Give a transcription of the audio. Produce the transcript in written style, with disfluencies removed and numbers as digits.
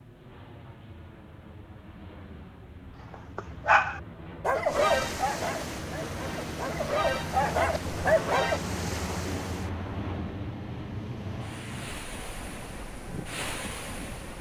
(no speech)